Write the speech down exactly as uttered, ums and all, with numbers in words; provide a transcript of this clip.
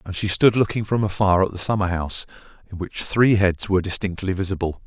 and she stood looking from afar at the summer house, in which three heads were distinctly visible.